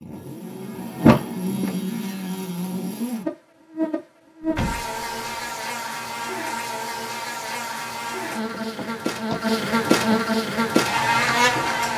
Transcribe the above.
(no speech)